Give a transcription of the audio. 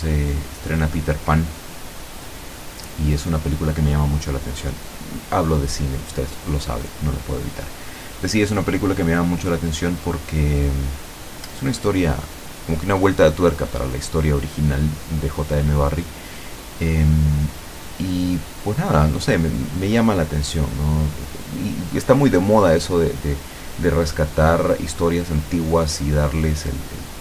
Se estrena Peter Pan y es una película que me llama mucho la atención. Hablo de cine, ustedes lo saben, no lo puedo evitar. Sí, es una película que me llama mucho la atención porque es una historia, como que una vuelta de tuerca para la historia original de J.M. Barrie. Y pues nada, no sé, me llama la atención, ¿no? Y está muy de moda eso de rescatar historias antiguas y darles